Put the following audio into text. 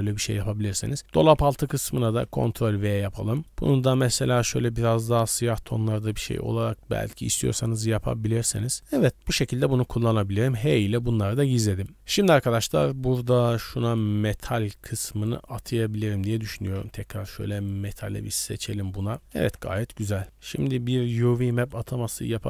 Böyle bir şey yapabilirsiniz. Dolap altı kısmına da Ctrl V yapalım. Bunu da mesela şöyle biraz daha siyah tonlarda bir şey olarak belki istiyorsanız yapabilirsiniz. Evet, bu şekilde bunu kullanabilirim. H ile bunları da gizledim. Şimdi arkadaşlar burada şuna metal kısmını atayabilirim diye düşünüyorum. Tekrar şöyle metali bir seçelim buna. Evet, gayet güzel. Şimdi bir UV map ataması yapalım.